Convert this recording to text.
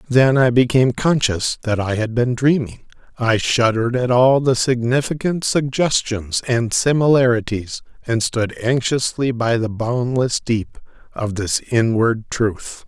Then I became conscious that I had been dreaming. I shuddered at all the significant suggestions and similarities, and stood anxiously by the boundless deep of this inward truth.